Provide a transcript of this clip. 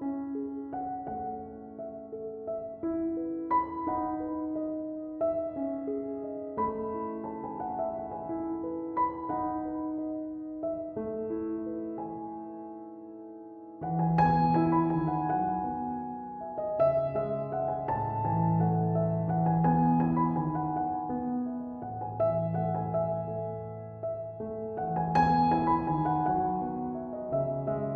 (no speech)